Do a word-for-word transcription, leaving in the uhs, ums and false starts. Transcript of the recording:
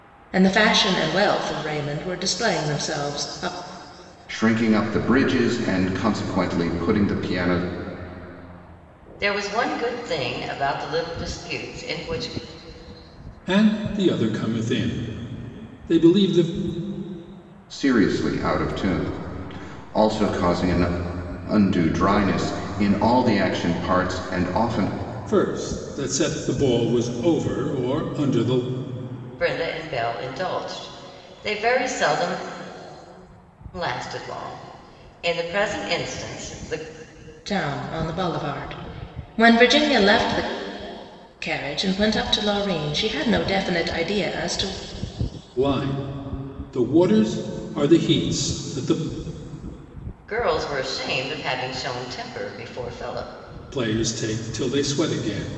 and the fashion and wealth of Raymond were displaying themselves up, shrinking up the bridges and consequently putting the piano. There was one good thing about the little disputes in which... And the other cometh in. They believe the... Seriously out of tune, also causing an undue dryness in all the action parts and often... First, that said the ball was over or under the... Brenda and Belle indulged. They very seldom lasted long. In the present instance, the... Down on the boulevard. When Virginia left the carriage and went up to Laureen, she had no definite idea as to... Why? The waters are the heats that the... Girls were ashamed of having shown temper before Philip. Players take till they sweat again.